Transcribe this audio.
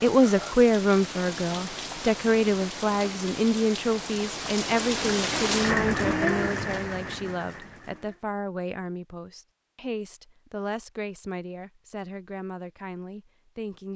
It was a queer room for a girl, decorated with flags and Indian trophies and everything that could remind her of the military life she loved at the far-away army post. "The more haste, the less grace, my dear," said her grandmother kindly, thanking